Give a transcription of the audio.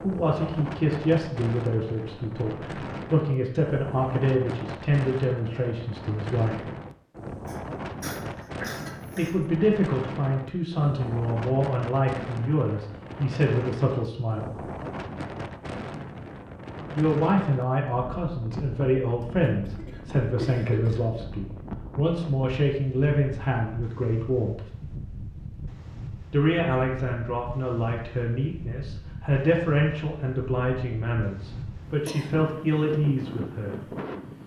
Who was it he kissed yesterday with those lips, he thought, looking at Stepan Arkadyevich's tender demonstrations to his wife. It would be difficult to find two sons-in-law more unlike than yours, he said with a subtle smile. Your wife and I are cousins and very old friends, said Vasenka Kozlovsky, once more shaking Levin's hand with great warmth. Daria Alexandrovna liked her neatness, her deferential and obliging manners, but she felt ill at ease with her.